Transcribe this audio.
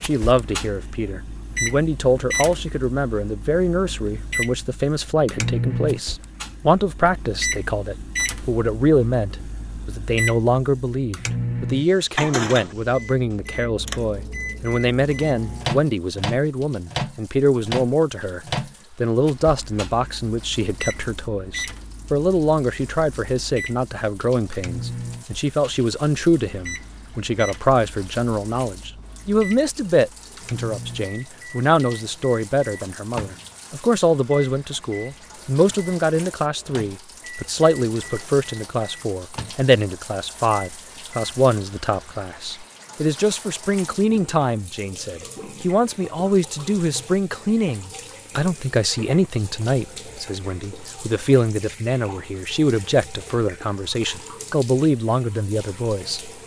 She loved to hear of Peter, and Wendy told her all she could remember in the very nursery from which the famous flight had taken place. Want of practice, they called it, but what it really meant was that they no longer believed. But the years came and went without bringing the careless boy, and when they met again, Wendy was a married woman, and Peter was no more to her than a little dust in the box in which she had kept her toys. For a little longer she tried for his sake not to have growing pains, and she felt she was untrue to him when she got a prize for general knowledge. "You have missed a bit," interrupts Jane, who now knows the story better than her mother. Of course all the boys went to school, and most of them got into Class 3, but Slightly was put first into Class 4, and then into Class 5. Class 1 is the top class. "It is just for spring cleaning time," Jane said. "He wants me always to do his spring cleaning." "I don't think I see anything tonight," says Wendy, with a feeling that if Nana were here, she would object to further conversation. Michael believed longer than the other boys.